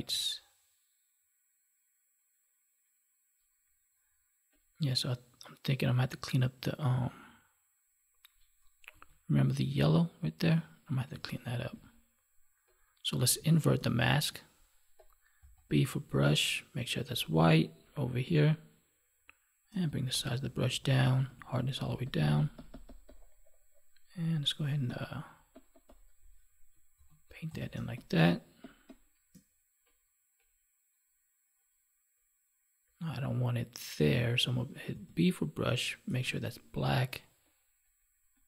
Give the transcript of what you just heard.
Yeah, so I'm thinking I'm gonna have to clean up the remember the yellow right there? I'm gonna have to clean that up. So let's invert the mask. B for brush, make sure that's white over here. And bring the size of the brush down, hardness all the way down. And let's go ahead and paint that in like that. I don't want it there, so I'm going to hit B for brush, make sure that's black.